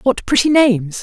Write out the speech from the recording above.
What pretty names!